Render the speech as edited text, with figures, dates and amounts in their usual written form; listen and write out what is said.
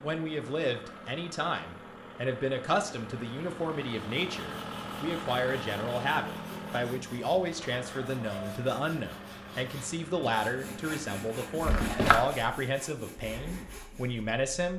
When we have lived any time and have been accustomed to the uniformity of nature, we acquire a general habit, by which we always transfer the known to the unknown, and conceive the latter to resemble the former. A dog apprehensive of pain, when you menace him,